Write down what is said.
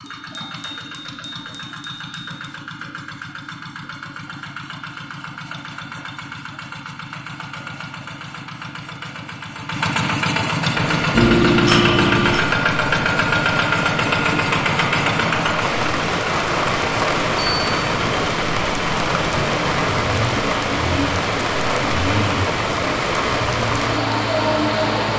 (no speech)